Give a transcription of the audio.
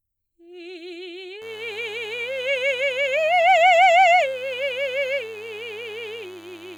(no speech)